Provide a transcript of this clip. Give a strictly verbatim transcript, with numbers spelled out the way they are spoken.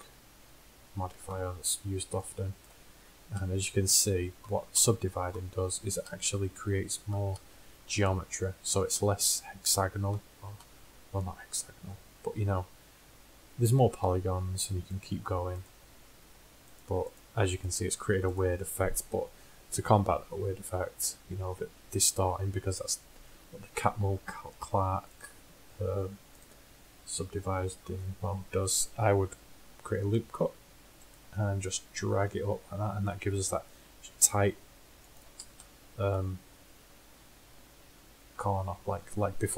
modifier that's used often. And as you can see, what subdividing does is it actually creates more geometry, so it's less hexagonal, or, well not hexagonal, but you know, there's more polygons and you can keep going. But as you can see, it's created a weird effect, but to combat that weird effect, you know, of it distorting, because that's what the Catmull-Clark uh, subdividing well does, I would create a loop cut and just drag it up like that, and that gives us that tight um, corner like like before.